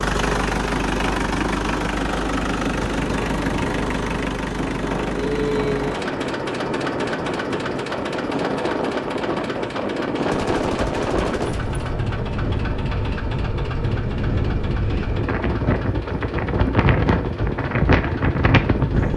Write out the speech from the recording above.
(no speech)